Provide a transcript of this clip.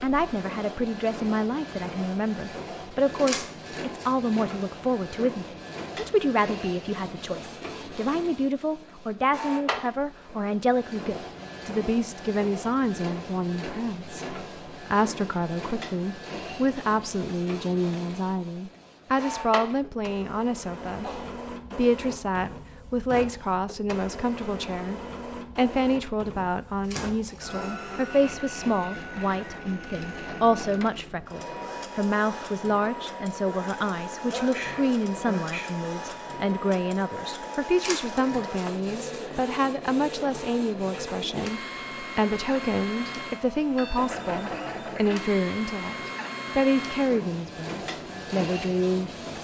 And I've never had a pretty dress in my life that I can remember. But of course, it's all the more to look forward to, isn't it? Which would you rather be if you had the choice? Divinely beautiful, or dazzlingly clever, or angelically good? Did the beast give any signs of wanting the prince? Asked Ricardo quickly, with absolutely genuine anxiety. As he sprawled limply on a sofa, Beatrice sat, with legs crossed in the most comfortable chair, and Fanny twirled about on a music stool. Her face was small, white, and thin, also much freckled. Her mouth was large, and so were her eyes, which looked green in some waxen moods, and gray in others. Her features resembled Fanny's, but had a much less amiable expression, and betokened, if the thing were possible, an inferior intellect. Betty carried in his breast, never drew,